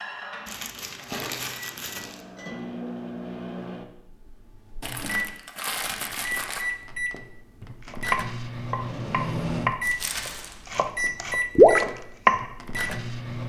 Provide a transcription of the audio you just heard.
(no speech)